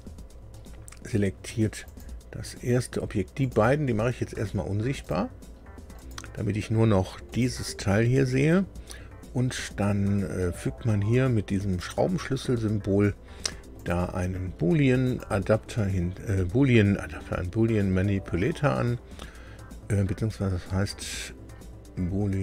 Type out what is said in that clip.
selektiert das erste Objekt. Die beiden, die mache ich jetzt erstmal unsichtbar, damit ich nur noch dieses Teil hier sehe. Und dann fügt man hier mit diesem Schraubenschlüssel-Symbol da einen Boolean-Adapter hin, einen Boolean-Manipulator an, beziehungsweise das heißt Boolean